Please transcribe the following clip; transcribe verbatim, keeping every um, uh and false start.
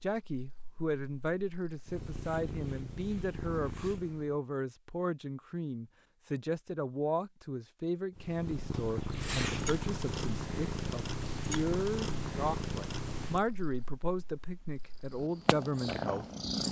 Jackie, who had invited her to sit beside him and beamed at her approvingly over his porridge and cream, suggested a walk to his favourite candy store and the purchase of some sticks of pure chocolate. Marjorie proposed a picnic at old Government House.